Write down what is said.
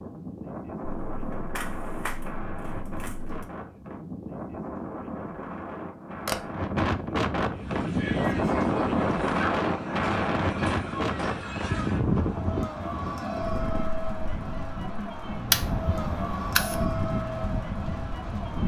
(no speech)